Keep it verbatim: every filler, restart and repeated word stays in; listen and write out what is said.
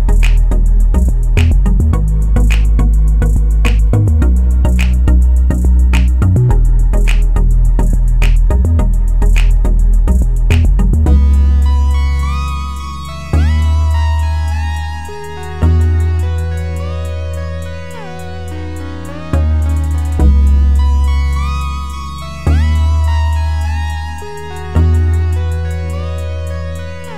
(no speech)